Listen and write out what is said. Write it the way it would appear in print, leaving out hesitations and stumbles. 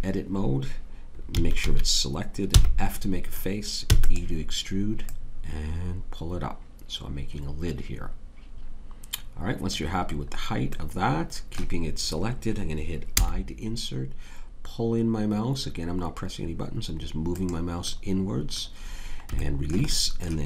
edit mode. Make sure it's selected. F to make a face, E to extrude, and pull it up. So I'm making a lid here. All right, once you're happy with the height of that, keeping it selected, I'm going to hit I to insert, pull in my mouse. Again, I'm not pressing any buttons. I'm just moving my mouse inwards and release, and then